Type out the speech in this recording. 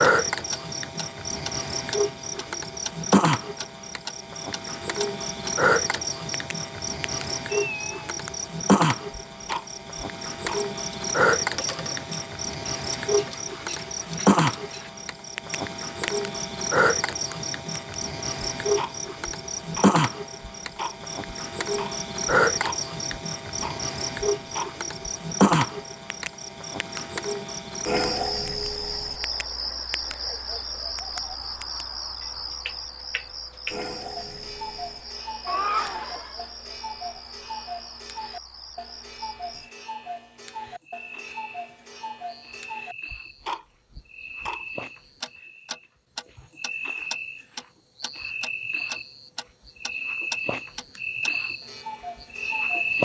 (no speech)